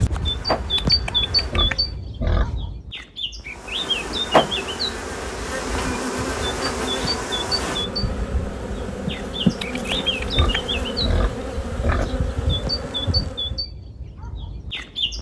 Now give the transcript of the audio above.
(no speech)